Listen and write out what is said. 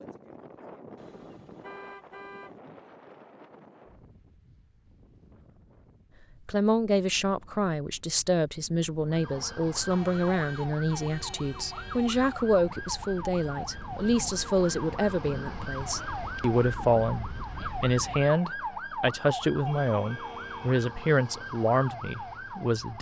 Clement gave a sharp cry which disturbed his miserable neighbours, all slumbering around in uneasy attitudes. When Jacques awoke it was full daylight, at least as full as it would ever be in that place. He would have fallen. In his hand, I touched it with my own, for his appearance alarmed me, was